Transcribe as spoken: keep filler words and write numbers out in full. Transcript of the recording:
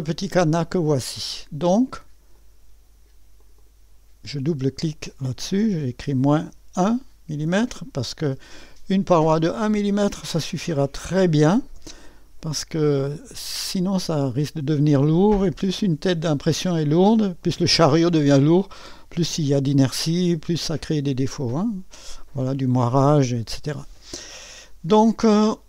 Petit cadenas que voici. Donc, je double-clique là-dessus, j'écris moins un millimètre parce que une paroi de un millimètre, ça suffira très bien parce que sinon ça risque de devenir lourd, et plus une tête d'impression est lourde, plus le chariot devient lourd, plus il y a d'inertie, plus ça crée des défauts, hein. Voilà, du moirage, et cetera. Donc, euh,